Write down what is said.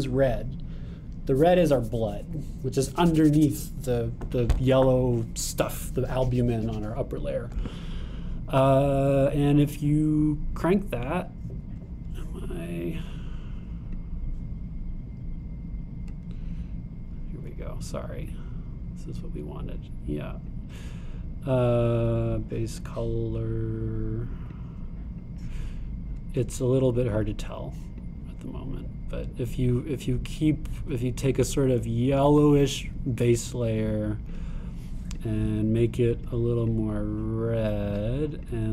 red. The red is our blood, which is underneath the yellow stuff, the albumin on our upper layer. And if you crank that, here we go, sorry. This is what we wanted, yeah. Base color, it's a little bit hard to tell at the moment, but if you take a sort of yellowish base layer and make it a little more red and